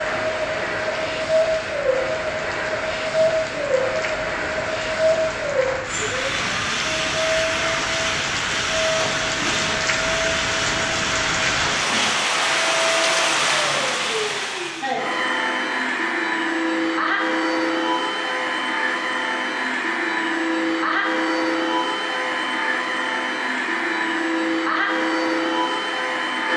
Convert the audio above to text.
(no speech)